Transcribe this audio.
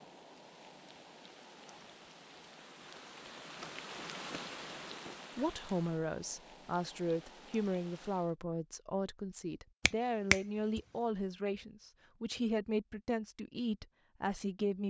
"What Homer Rose?" asked Ruth, humoring the flower poet's odd conceit. "There lay nearly all his rations, which he had made pretence to eat, as he gave me